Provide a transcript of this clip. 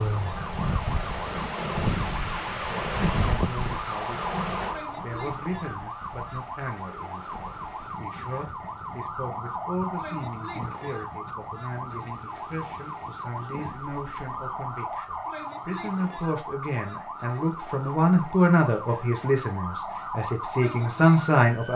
There was bitterness, but not anger in his heart. In short, he spoke with all the seeming sincerity of a man giving expression to some deep notion or conviction. Prisoner paused again and looked from one to another of his listeners, as if seeking some sign of